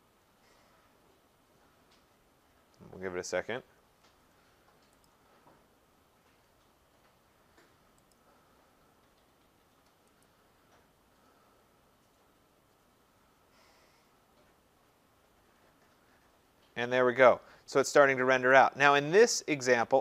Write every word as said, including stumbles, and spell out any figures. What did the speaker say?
We'll give it a second. And there we go. So it's starting to render out. Now in this example,